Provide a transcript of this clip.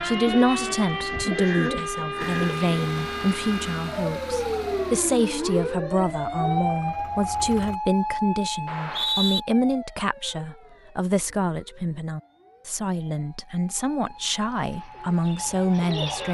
She did not attempt to delude herself with any vain and futile hopes. The safety of her brother Armand was to have been conditional on the imminent capture of the Scarlet Pimpernel. Silent and somewhat shy among so many strangers.